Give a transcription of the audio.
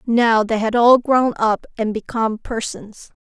Now they had all grown up and become persons.